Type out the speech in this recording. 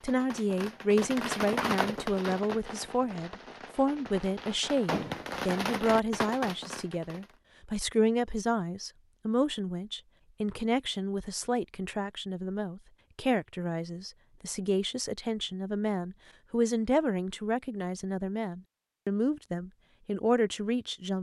Thénardier, raising his right hand to a level with his forehead, formed with it a shade. Then he brought his eyelashes together by screwing up his eyes, a motion which, in connection with a slight contraction of the mouth, characterizes the sagacious attention of a man who is endeavoring to recognize another man, removed them in order to reach Jean